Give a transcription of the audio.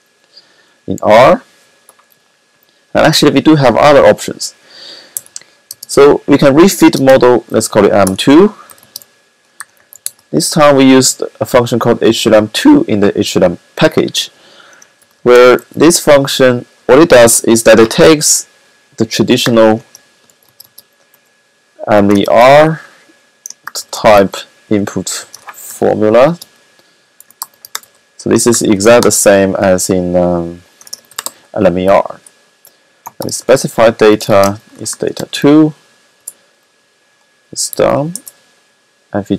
in R. And actually we do have other options. So we can refit model, let's call it M2. This time we used a function called HLM2 in the HLM package, where this function, what it does is that it takes the traditional MER type input formula. So this is exactly the same as in LMER. And specified data is data 2. It's done. And if we